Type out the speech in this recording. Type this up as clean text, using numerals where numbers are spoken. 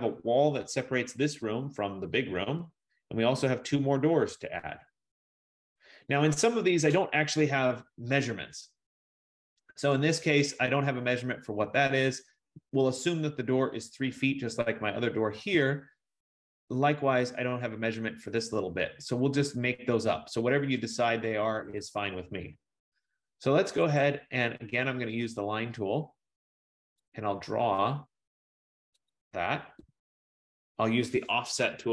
a wall that separates this room from the big room. And we also have 2 more doors to add. Now, in some of these, I don't actually have measurements. So in this case, I don't have a measurement for what that is. We'll assume that the door is 3 feet, just like my other door here. Likewise, I don't have a measurement for this little bit. So we'll just make those up. So whatever you decide they are is fine with me. So let's go ahead. And again, I'm going to use the line tool and I'll draw that. I'll use the offset tool